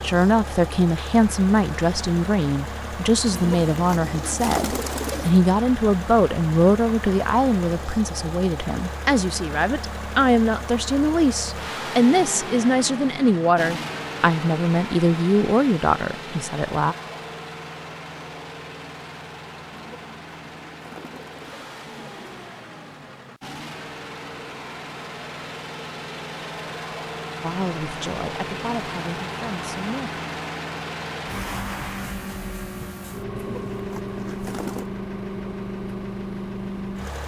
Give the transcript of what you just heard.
Sure enough, there came a handsome knight dressed in green, just as the maid of honor had said, and he got into a boat and rowed over to the island where the princess awaited him. As you see, Rabbit, I am not thirsty in the least, and this is nicer than any water. I have never met either you or your daughter, he said at last. Wild with joy at the thought of having her friends so near.